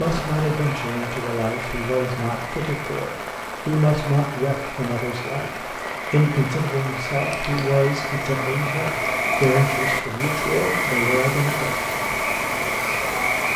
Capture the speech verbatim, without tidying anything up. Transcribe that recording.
must not adventure into the life he was not fitted for. He must not wreck another's life. In considering himself, he was considering himself. Their interests were mutual, they were identical.